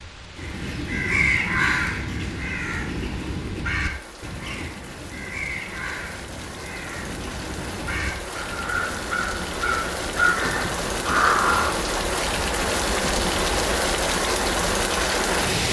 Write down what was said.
(no speech)